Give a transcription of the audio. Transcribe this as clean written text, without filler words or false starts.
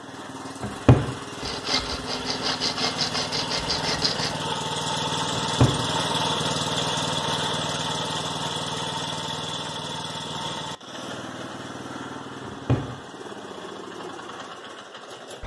(no speech)